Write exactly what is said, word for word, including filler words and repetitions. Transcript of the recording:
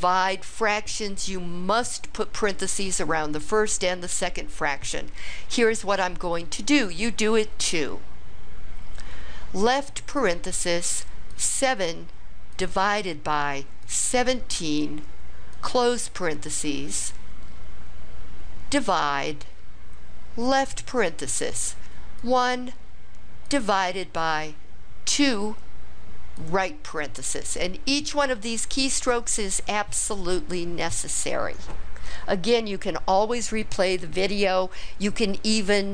divide fractions, you must put parentheses around the first and the second fraction. Here's what I'm going to do. You do it too. Left parenthesis, seven divided by seventeen, close parentheses, divide, left parenthesis, one divided by two, right parenthesis. And each one of these keystrokes is absolutely necessary. Again, you can always replay the video. You can even